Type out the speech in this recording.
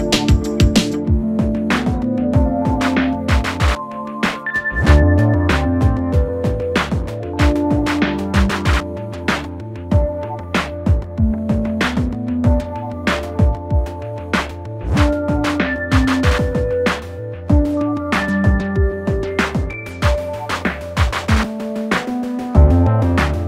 (no speech)